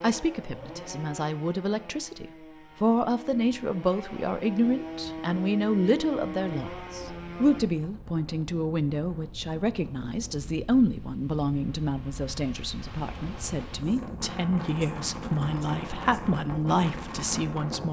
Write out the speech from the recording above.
I speak of hypnotism as I would of electricity, for of the nature of both we are ignorant, and we know little of their laws." Rouletabille, pointing to a window which I recognized as the only one belonging to Mademoiselle Stangerson's apartment, said to me: "10 years of my life, half my life, to see once more!